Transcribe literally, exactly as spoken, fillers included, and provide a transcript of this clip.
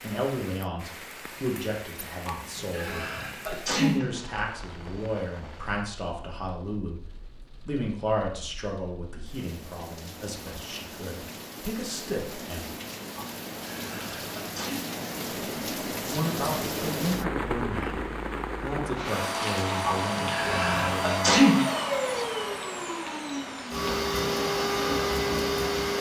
an elderly aunt who objected to having it sold with ten years' taxes, a lawyer, and pranced off to Honolulu, leaving Clara to struggle with the heating problem as best she could. Take a stick and... What about the Hold it back for